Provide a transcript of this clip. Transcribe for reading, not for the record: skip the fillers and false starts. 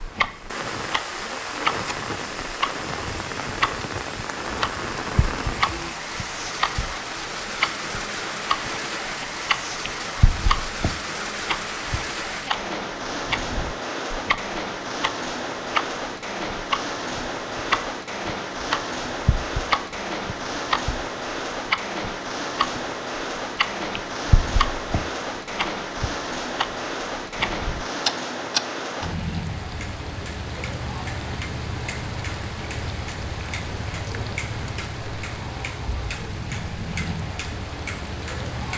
(no speech)